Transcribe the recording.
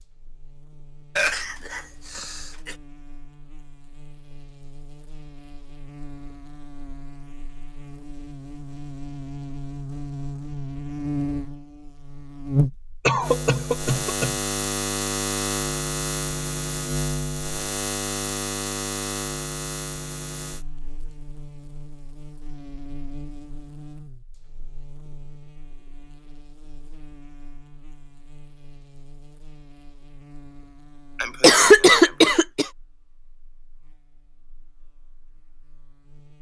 I'm putting